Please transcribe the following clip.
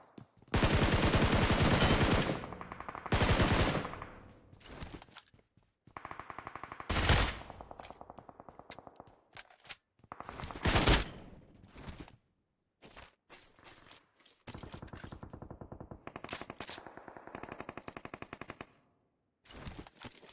(no speech)